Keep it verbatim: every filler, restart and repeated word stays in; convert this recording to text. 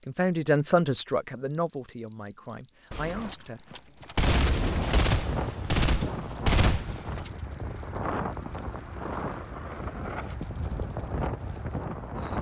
Confounded and thunderstruck at the novelty of my crime, I asked her.